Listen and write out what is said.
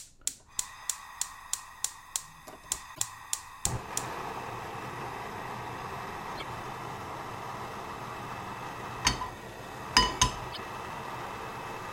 (no speech)